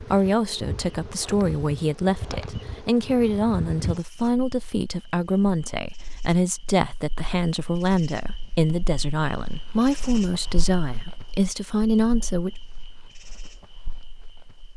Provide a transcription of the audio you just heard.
Ariosto took up the story where he had left it, and carried it on until the final defeat of Agramonte and his death at the hands of Orlando in the desert island. My foremost desire is to find an answer which